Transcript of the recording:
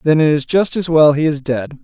then it is just as well he is dead.